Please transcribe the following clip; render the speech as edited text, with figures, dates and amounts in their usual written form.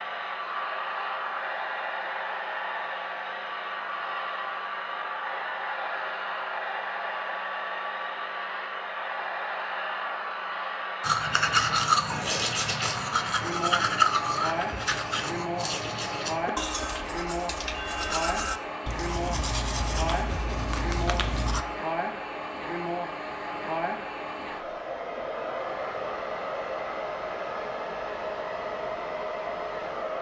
(no speech)